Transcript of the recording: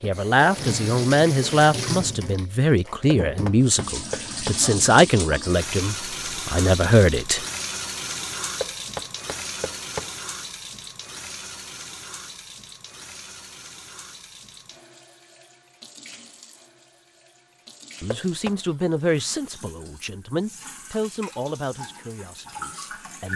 He ever laughed as a young man, his laugh must have been very clear and musical, but since I can recollect him, I never heard it. Who seems to have been a very sensible old gentleman, tells him all about his curiosities.